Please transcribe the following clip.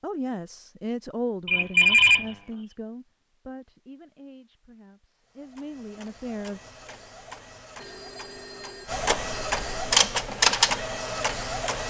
Oh, yes, it's old, right enough, as things go, but even age, perhaps, is mainly an affair of.